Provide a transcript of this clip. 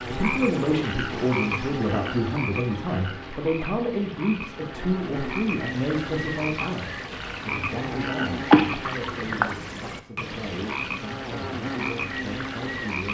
People in relationships ordering 3 about 300 every time, but they come in groups of 2 or 3 at no specified hour. It exactly are the entire thing that the play,